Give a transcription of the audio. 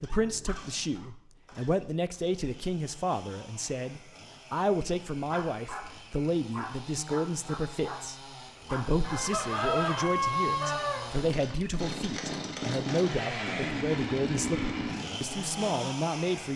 The prince took the shoe, and went the next day to the king his father, and said, I will take for my wife the lady that this golden slipper fits. Then both the sisters were overjoyed to hear it, for they had beautiful feet, and had no doubt that they could wear the golden slipper. It was too small and not made for